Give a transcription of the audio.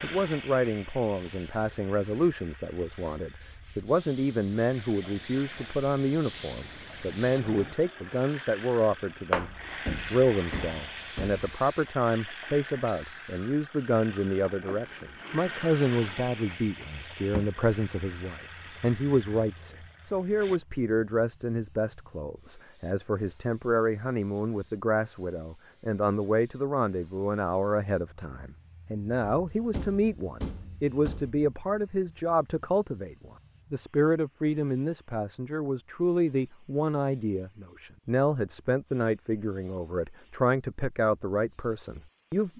It wasn't writing poems and passing resolutions that was wanted. It wasn't even men who would refuse to put on the uniform, but men who would take the guns that were offered to them and drill themselves, and at the proper time face about and use the guns in the other direction. My cousin was badly beat last year in the presence of his wife, and he was right sick. So here was Peter dressed in his best clothes, as for his temporary honeymoon with the grass widow, and on the way to the rendezvous an hour ahead of time. And now he was to meet one. It was to be a part of his job to cultivate one. The spirit of freedom in this passenger was truly the one-idea notion. Nell had spent the night figuring over it, trying to pick out the right person. "You've